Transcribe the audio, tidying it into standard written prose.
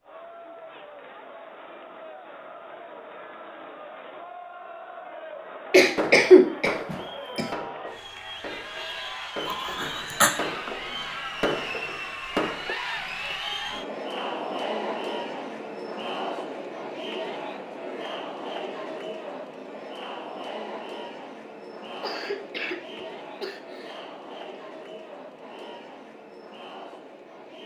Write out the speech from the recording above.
(no speech)